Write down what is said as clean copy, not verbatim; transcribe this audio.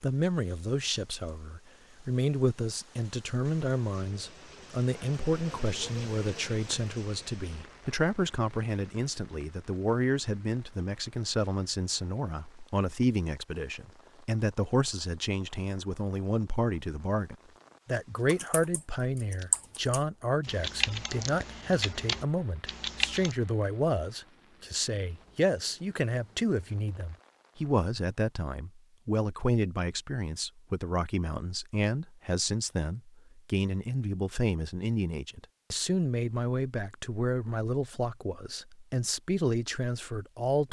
The memory of those ships, however, remained with us and determined our minds on the important question where the trade center was to be. The trappers comprehended instantly that the warriors had been to the Mexican settlements in Sonora on a thieving expedition, and that the horses had changed hands with only one party to the bargain. That great-hearted pioneer, John R. Jackson, did not hesitate a moment, stranger though I was, to say, "Yes, you can have 2 if you need them." He was, at that time, well acquainted by experience with the Rocky Mountains and has since then gained an enviable fame as an Indian agent. I soon made my way back to where my little flock was, and speedily transferred all